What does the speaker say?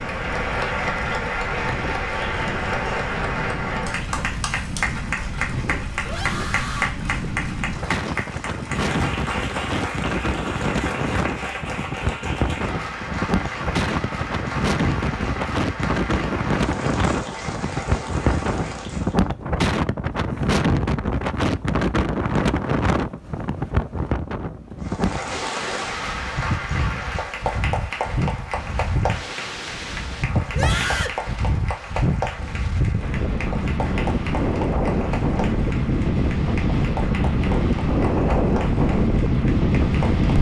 (no speech)